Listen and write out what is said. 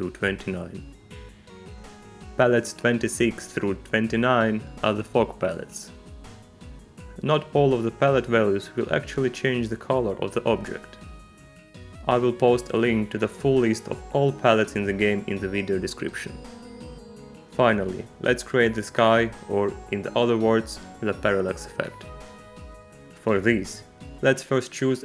through 29. Pallets 26 through 29 are the fog pallets. Not all of the pallet values will actually change the color of the object. I will post a link to the full list of all pallets in the game in the video description. Finally, let's create the sky, or in other words, the parallax effect. For this, let's first choose